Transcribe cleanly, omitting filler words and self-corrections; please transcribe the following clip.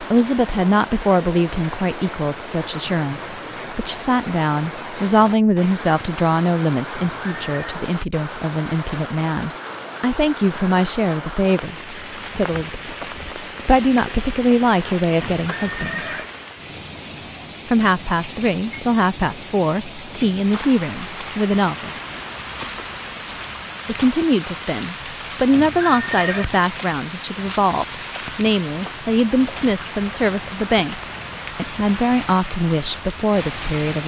Elizabeth had not before believed him quite equal to such assurance, but she sat down, resolving within herself to draw no limits in future to the impudence of an impudent man. "I thank you for my share of the favour," said Elizabeth, "but I do not particularly like your way of getting husbands." From 3:30 till 4:30, tea in the tea-room, with a novel. It continued to spin, but he never lost sight of the fact round which it revolved, namely, that he had been dismissed from the service of the bank, and had very often wished before this period of